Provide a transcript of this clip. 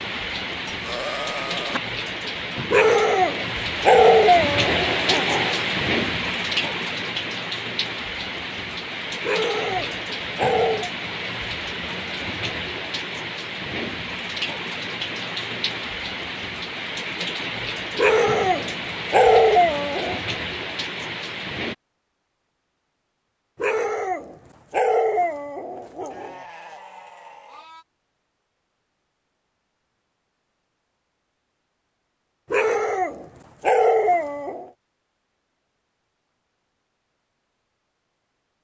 (no speech)